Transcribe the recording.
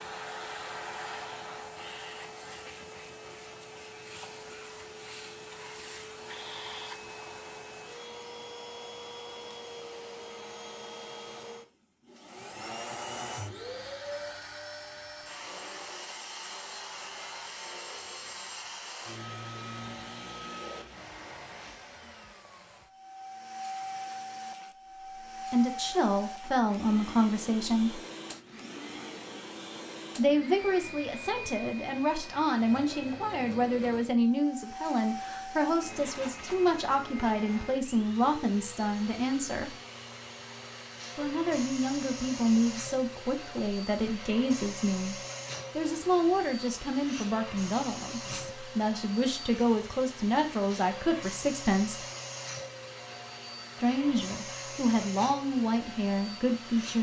And a chill fell on the conversation. They vigorously assented and rushed on, and when she inquired whether there was any news of Helen, her hostess was too much occupied in placing Rothenstein to answer. For another, you younger people move so quickly that it dazes me. There's a small order just come in for barking dogs, and I should wish to go as close to natural as I could for 6pence. Stranger, who had long white hair, good features,